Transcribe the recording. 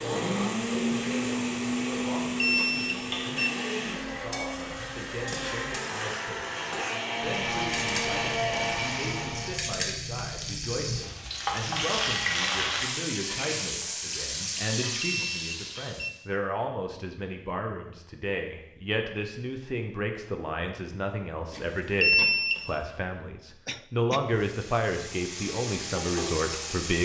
Again, showing his eyes clearly. Then Jason invited him to stay and sit by his side, rejoicing, as he welcomed me with familiar kindness again, and entreated me as a friend. There are almost as many barrooms today, yet this new thing breaks the lines as nothing else ever did. Class families. No longer is the fire escape the only summer resort for big